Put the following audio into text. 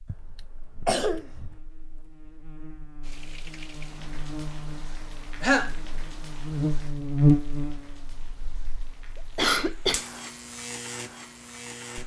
(no speech)